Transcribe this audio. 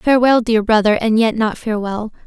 Farewell, dear brother, and yet not farewell.